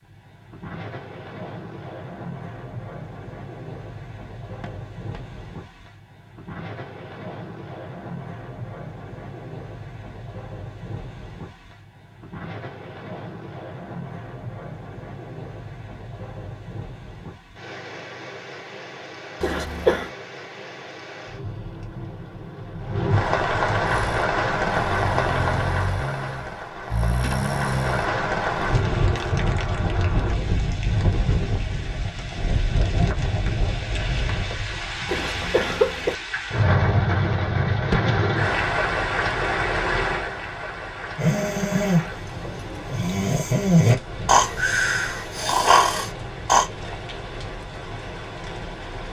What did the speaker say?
(no speech)